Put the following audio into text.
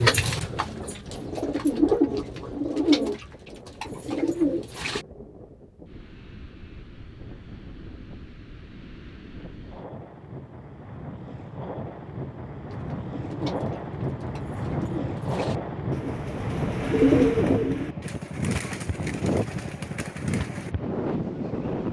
(no speech)